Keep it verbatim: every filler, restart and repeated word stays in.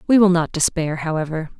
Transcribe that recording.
We will not despair, however.